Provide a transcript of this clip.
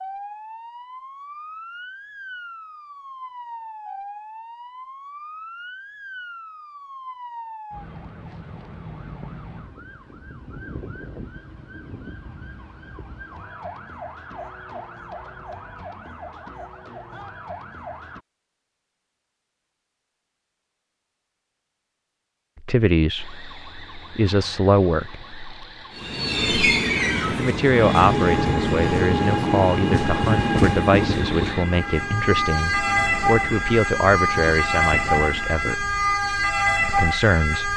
Activities is a slow work. If the material operates in this way, there is no call either to hunt for devices which will make it interesting, or to appeal to arbitrary semi-coerced effort. Concerns